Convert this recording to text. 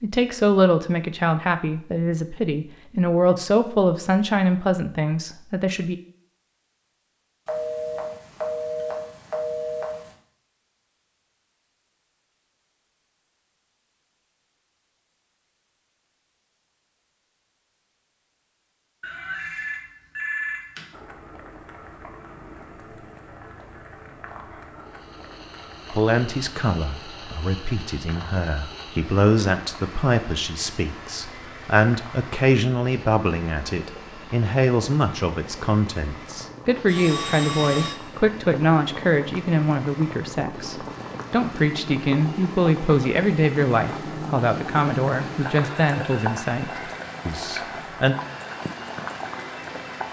It takes so little to make a child happy that it is a pity, in a world so full of sunshine and pleasant things, that there should be Calanthi's colour are repeated in her. He blows at the pipe as she speaks, and, occasionally bubbling at it, inhales much of its contents. Good for you, cried the boys, quick to acknowledge courage even in one of the weaker sex. Don't preach, Deacon, you bully Posey every day of your life, called out the Commodore, who just then hove in sight. And